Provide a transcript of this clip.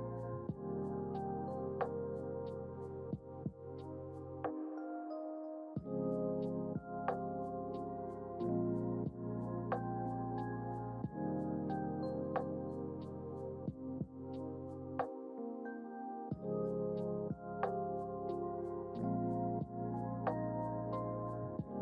(no speech)